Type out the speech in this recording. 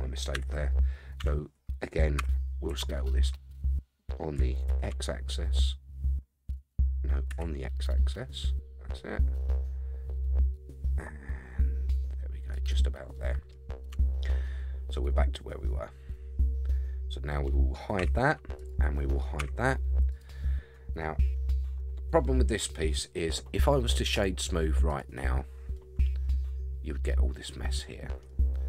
my mistake there. So again, we'll scale this on the x-axis. No, on the x-axis. That's it. And there we go, just about there. So we're back to where we were. So now we will hide that, and we will hide that. Now, the problem with this piece is if I was to shade smooth right now, you would get all this mess here.